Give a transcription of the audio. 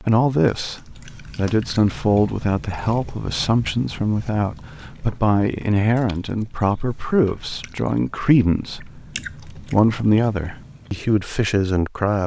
And all this that didst unfold without the help of assumptions from without, but by inherent and proper proofs, drawing credence one from the other. He hued fishes and crabs.